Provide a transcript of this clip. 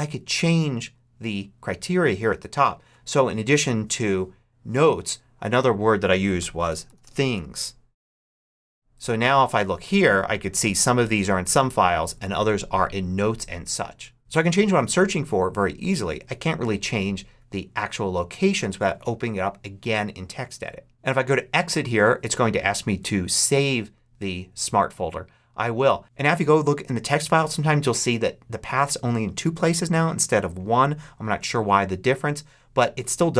I could change the criteria here at the top. So in addition to notes, another word that I used was things. So now if I look here I could see some of these are in some files and others are in notes and such. So I can change what I'm searching for very easily. I can't really change the actual locations without opening it up again in TextEdit. And if I go to exit here it's going to ask me to save the Smart folder. I will. And now if you go look in the text file sometimes you'll see that the path's only in 2 places now instead of 1. I'm not sure why the difference, but it still